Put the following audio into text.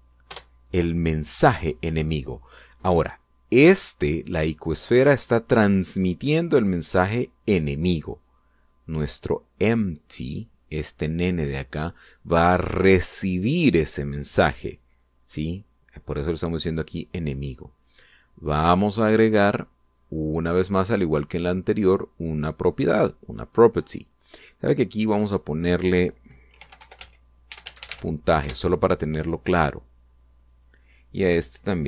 el mensaje enemigo. Ahora, la icoesfera está transmitiendo el mensaje enemigo. Nuestro empty, este nene de acá, va a recibir ese mensaje, ¿sí? Por eso lo estamos diciendo aquí enemigo. Vamos a agregar, una vez más, al igual que en la anterior, una propiedad, una property. ¿Sabe que aquí vamos a ponerle puntaje, solo para tenerlo claro? Y a este también